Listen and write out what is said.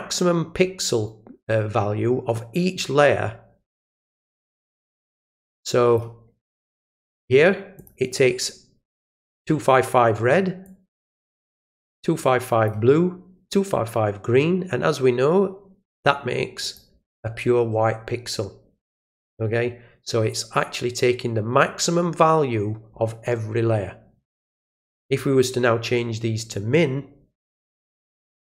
maximum pixel value of each layer. So here it takes 255 red, 255 blue, 255 green, and as we know, that makes a pure white pixel. Okay, so it's actually taking the maximum value of every layer. If we was to now change these to min,